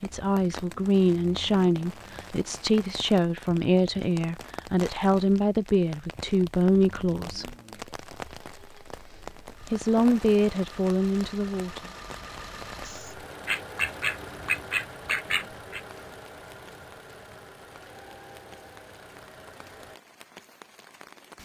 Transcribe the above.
Its eyes were green and shining, its teeth showed from ear to ear, and it held him by the beard with 2 bony claws. His long beard had fallen into the water.